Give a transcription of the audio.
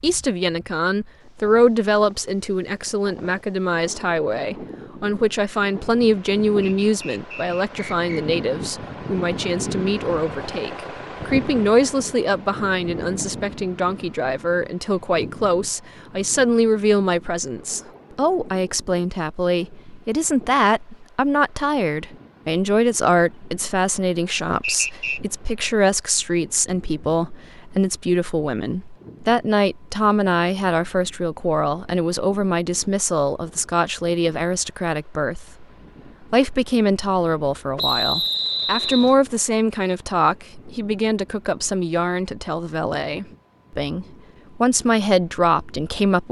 East of Yennekan, the road develops into an excellent macadamized highway, on which I find plenty of genuine amusement by electrifying the natives, whom I chance to meet or overtake. Creeping noiselessly up behind an unsuspecting donkey driver until quite close, I suddenly reveal my presence. "Oh," I explained happily, "it isn't that. I'm not tired." I enjoyed its art, its fascinating shops, its picturesque streets and people, and its beautiful women. That night, Tom and I had our first real quarrel, and it was over my dismissal of the Scotch lady of aristocratic birth. Life became intolerable for a while. After more of the same kind of talk, he began to cook up some yarn to tell the valet. Bing. Once my head dropped and came up